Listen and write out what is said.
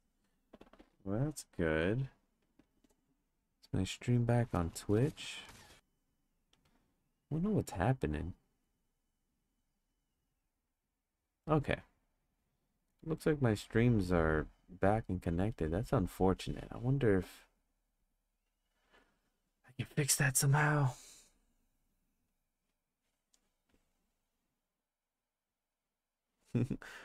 Well, that's good. Is my stream back on Twitch? I don't know what's happening. Okay. Looks like my streams are back and connected. That's unfortunate. I wonder if I can fix that somehow.